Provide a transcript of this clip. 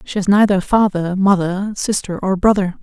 She has neither a father, mother, sister, or brother.